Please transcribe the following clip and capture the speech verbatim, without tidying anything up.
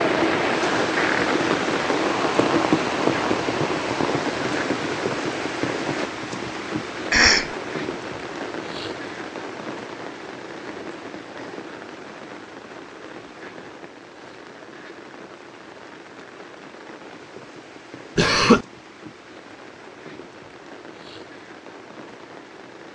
(no speech)